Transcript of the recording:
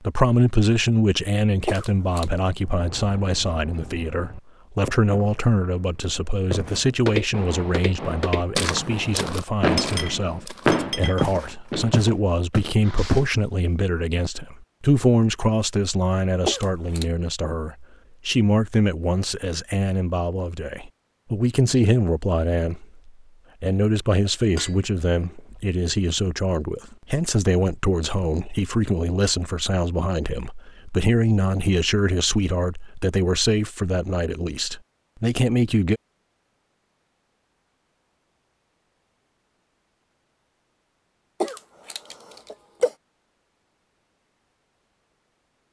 The prominent position which Anne and Captain Bob had occupied side by side in the theater left her no alternative but to suppose that the situation was arranged by Bob as a species of defiance to herself, and her heart, such as it was, became proportionately embittered against him. 2 forms crossed this line at a startling nearness to her. She marked them at once as Anne and Bob Loveday. "But we can see him," replied Anne, "and notice by his face which of them it is he is so charmed with." Hence, as they went towards home, he frequently listened for sounds behind him, but hearing none, he assured his sweetheart that they were safe for that night at least. "They can't make you go."